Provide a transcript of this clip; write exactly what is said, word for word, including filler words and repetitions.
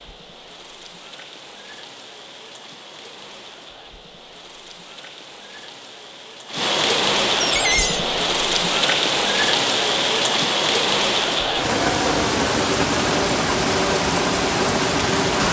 (no speech)